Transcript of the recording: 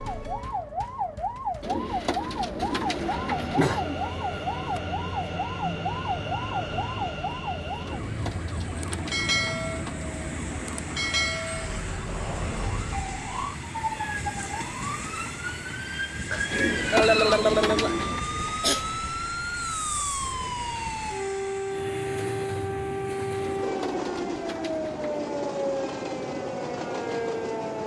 (no speech)